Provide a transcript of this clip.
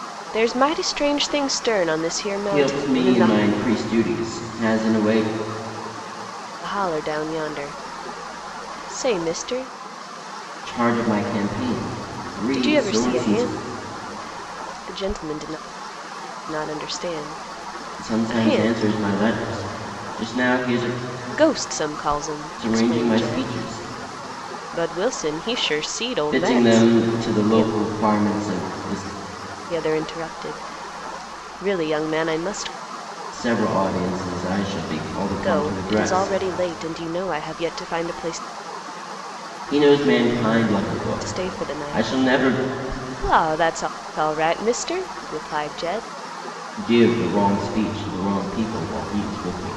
There's mighty strange things stirring on this here mountain. Helps me in my increased duties, as in a way. A holler down yonder. Say, mister. Charge of my campaign. Did you ever see a hand? The gentleman did not understand. Sometimes answers my letters. Just now he's a ghost, some calls him. Arranging my speeches. Bud Wilson, he sure seed old Mets. Fitting them to the local requirements of this. The other interrupted. Really, young man, I must. Several audiences I shall be called upon to address. It is already late, and you know I have yet to find a place. He knows mankind like a book. To stay for the night. I shall never. Oh, that's all right, mister, replied Jed. Give the wrong speech to the wrong people while he is with me.